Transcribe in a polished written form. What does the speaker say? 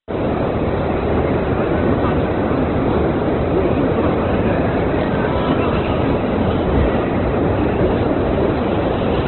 (no speech)